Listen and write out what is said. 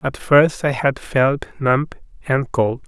At first I had felt numb and cold.